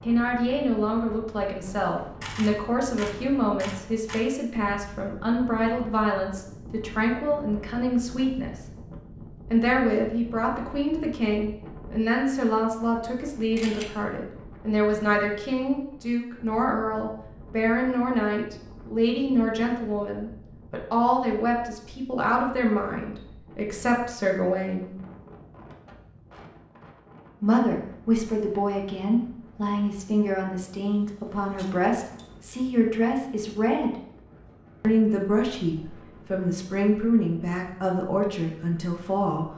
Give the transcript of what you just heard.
Thénardier no longer looked like himself. In the course of a few moments his face had passed from unbridled violence to tranquil and cunning sweetness. And therewith he brought the Queen to the King, and then Sir Launcelot took his leave and departed. And there was neither king, duke, nor earl, baron nor knight, lady nor gentlewoman, but all they wept as people out of their mind, except Sir Gawain. "Mother," whispered the boy again, laying his finger on the stain upon her breast, "see, your dress is red." Turning the brush heap from the spring pruning back of the orchard until fall